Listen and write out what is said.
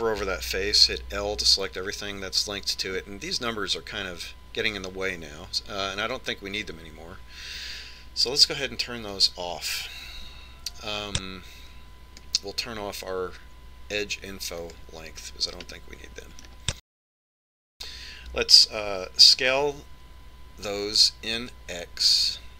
over that face, hit L to select everything that's linked to it, and these numbers are kind of getting in the way now, and I don't think we need them anymore. So let's go ahead and turn those off. We'll turn off our edge info length because I don't think we need them. Let's scale those in X